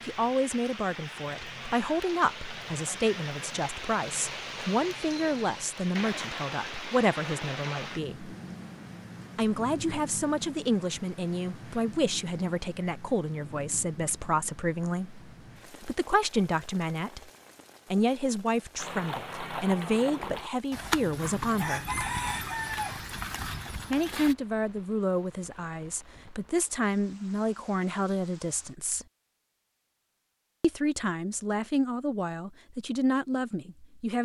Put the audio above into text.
He always made a bargain for it by holding up, as a statement of its just price, one finger less than the merchant held up, whatever his number might be. "I am glad you have so much of the Englishman in you, though I wish you had never taken that cold in your voice," said Miss Pross approvingly. "But the question, Dr. Manette," and yet his wife trembled, and a vague but heavy fear was upon her. Manicamp devoured the rouleau with his eyes, but this time Malicorne held it at a distance. 3 times, laughing all the while, that you did not love me. You have